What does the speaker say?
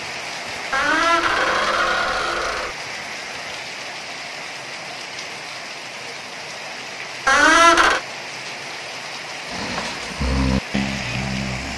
(no speech)